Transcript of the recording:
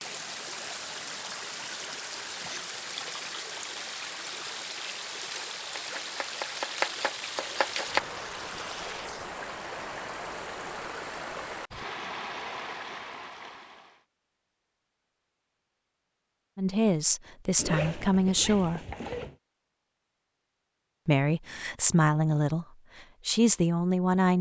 And his, this time of coming ashore. Mary, smiling a little, she's the only one I